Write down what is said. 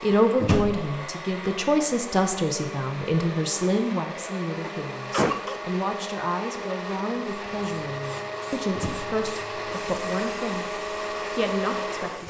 It overjoyed her to give the choicest dusters he found into her slim, waxen little fingers, and watched her eyes grow round with pleasure in them. Richard first of but one thing. He had not expected